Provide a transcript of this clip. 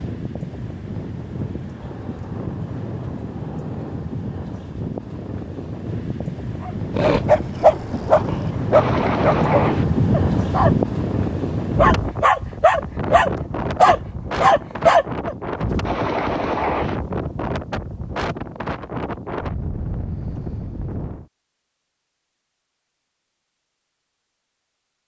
(no speech)